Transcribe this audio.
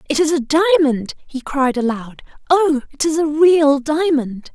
"It is a diamond!" he cried aloud. "Oh, it is a real diamond!"